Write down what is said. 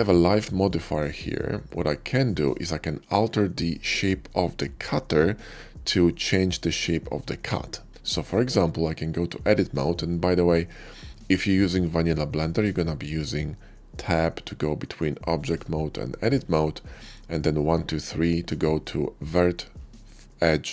I have a live modifier here. What I can do is I can alter the shape of the cutter to change the shape of the cut. So for example, I can go to edit mode, and by the way, if you're using vanilla Blender, you're gonna be using tab to go between object mode and edit mode, and then 1, 2, 3 to go to vert, edge,